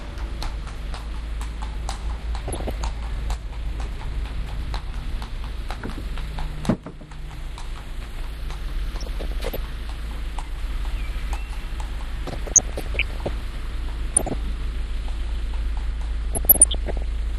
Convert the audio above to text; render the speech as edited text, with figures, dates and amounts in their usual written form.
(no speech)